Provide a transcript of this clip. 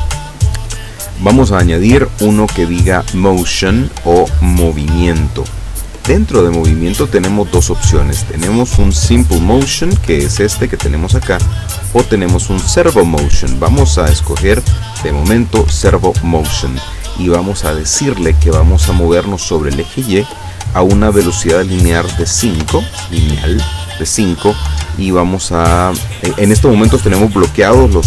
Vamos a añadir uno que diga motion o movimiento. Dentro de movimiento tenemos dos opciones. Tenemos un simple motion, que es este que tenemos acá, o tenemos un servo motion. Vamos a escoger de momento servo motion y vamos a decirle que vamos a movernos sobre el eje Y a una velocidad lineal de 5, y vamos a, en estos momentos tenemos bloqueados los